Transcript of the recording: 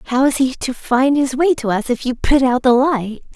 How is he to find his way to us if you put out the light?